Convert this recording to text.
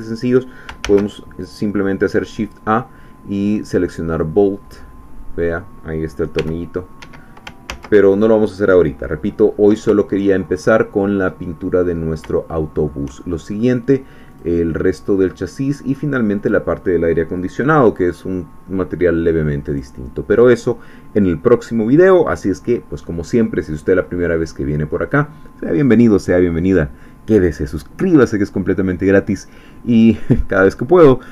sencillos. Podemos simplemente hacer Shift A y seleccionar Bolt. Vea, ahí está el tornillito. Pero no lo vamos a hacer ahorita. Repito, hoy solo quería empezar con la pintura de nuestro autobús. Lo siguiente, el resto del chasis y finalmente la parte del aire acondicionado, que es un material levemente distinto. Pero eso en el próximo video. Así es que, pues como siempre, si usted es la primera vez que viene por acá, sea bienvenido, sea bienvenida. Quédese, suscríbase, que es completamente gratis. Y cada vez que puedo